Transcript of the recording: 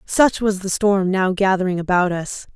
Such was the storm now gathering about us.